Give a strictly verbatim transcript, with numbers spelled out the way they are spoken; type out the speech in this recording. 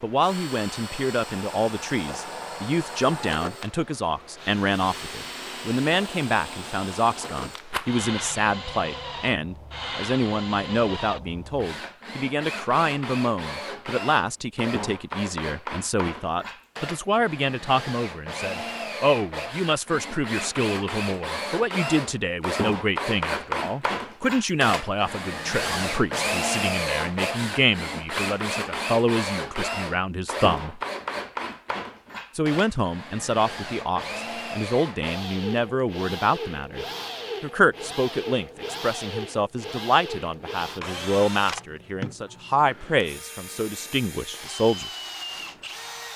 But while he went and peered up into all the trees, the youth jumped down and took his ox and ran off with it. When the man came back and found his ox gone, he was in a sad plight, and, as anyone might know without being told, he began to cry and bemoan. But at last he came to take it easier, and so he thought. But the squire began to talk him over and said, "Oh, you must first prove your skill a little more, for what you did today was no great thing after all. Couldn't you now play off a good trick on the priest who is sitting in there and making game of me for letting such a fellow as you twist me round his thumb?" So he went home and set off with the ox, and his old dame knew never a word about the matter. Sir Kurt spoke at length, expressing himself as delighted on behalf of his royal master at hearing such high praise from so distinguished a soldier.